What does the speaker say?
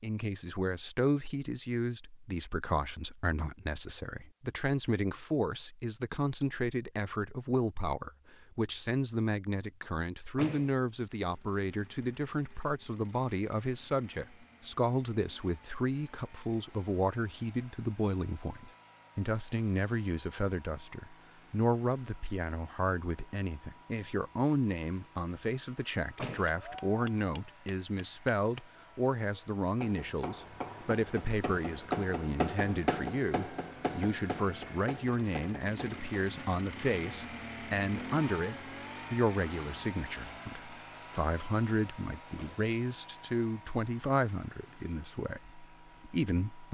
In cases where a stove heat is used, these precautions are not necessary. The transmitting force is the concentrated effort of willpower, which sends the magnetic current through the nerves of the operator to the different parts of the body of his subject. Scald this with 3 cupfuls of water heated to the boiling point. In dusting, never use a feather duster, nor rub the piano hard with anything. If your own name on the face of the check, draft, or note is misspelled or has the wrong initials, but if the paper is clearly intended for you, you should first write your name as it appears on the face, and under it, your regular signature. 500 might be raised to 2500 in this way. Even